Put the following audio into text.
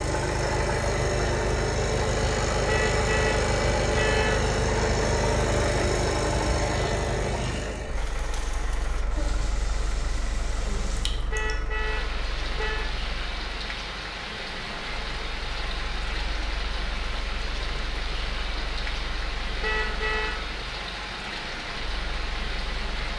(no speech)